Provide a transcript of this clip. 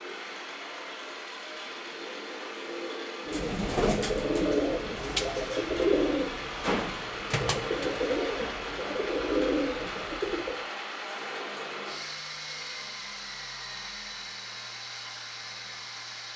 (no speech)